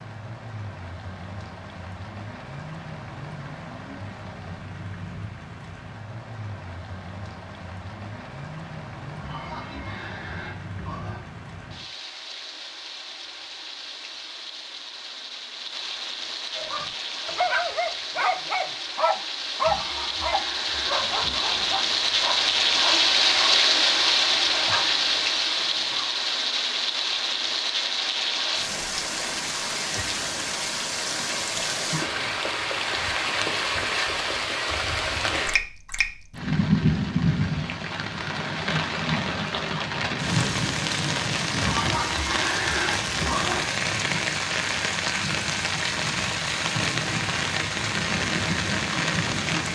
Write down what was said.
(no speech)